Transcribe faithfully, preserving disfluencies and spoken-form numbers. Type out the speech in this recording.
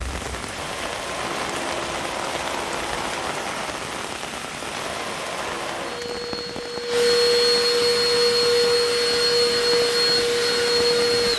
(no speech)